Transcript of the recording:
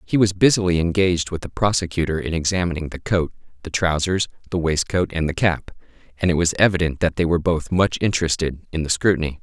He was busily engaged with the prosecutor in examining the coat, the trousers, the waistcoat, and the cap, and it was evident that they were both much interested in the scrutiny.